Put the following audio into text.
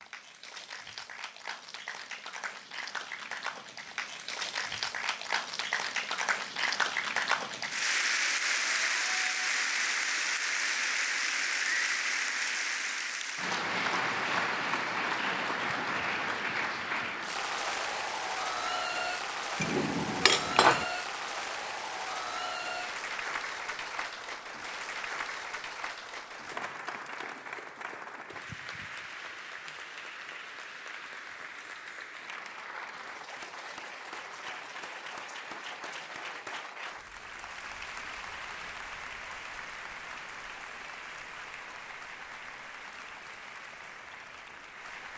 (no speech)